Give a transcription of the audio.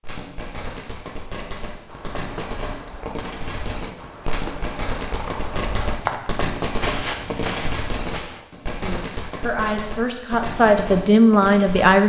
Her eyes first caught sight of the dim line of the Irish